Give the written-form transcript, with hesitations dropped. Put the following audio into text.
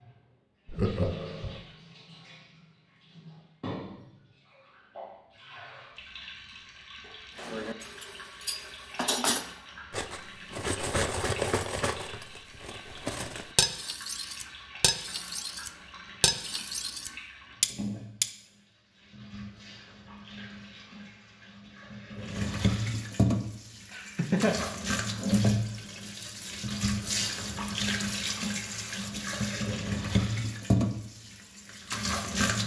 (no speech)